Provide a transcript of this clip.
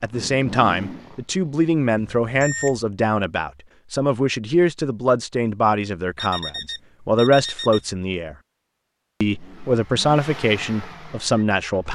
At the same time, the two bleeding men throw handfuls of down about, some of which adheres to the blood-stained bodies of their comrades, while the rest floats in the air, or the personification of some natural power.